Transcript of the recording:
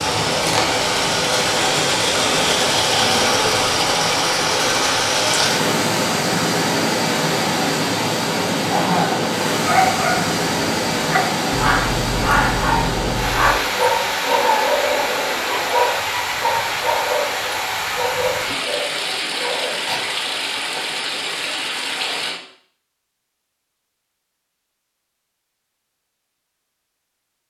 (no speech)